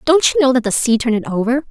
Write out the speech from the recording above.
Don't you know that the sea turned it over?